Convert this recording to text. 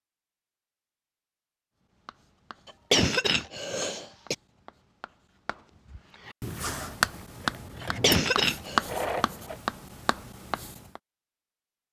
(no speech)